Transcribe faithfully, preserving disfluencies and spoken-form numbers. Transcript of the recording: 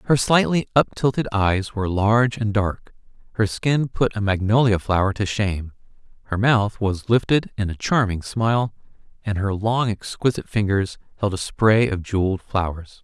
Her slightly up-tilted eyes were large and dark. Her skin put a magnolia flower to shame. Her mouth was lifted in a charming smile, and her long, exquisite fingers held a spray of jeweled flowers.